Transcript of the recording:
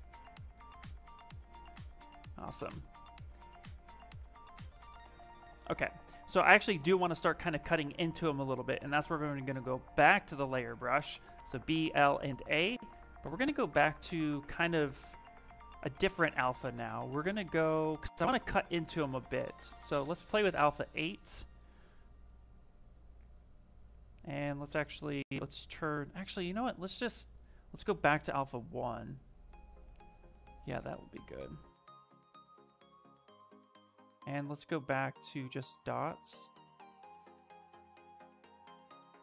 Awesome. Okay, so I actually do want to start kind of cutting into them a little bit, and that's where we're going to go back to the layer brush. So B, L, and A, but we're going to go back to kind of a different alpha now. We're going to go, because I want to cut into them a bit. So let's play with alpha 8. And let's turn, actually, you know what? Let's go back to alpha 1. Yeah, that would be good. And let's go back to just dots.